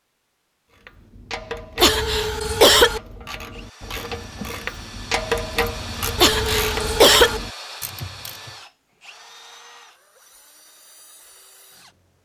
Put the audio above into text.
(no speech)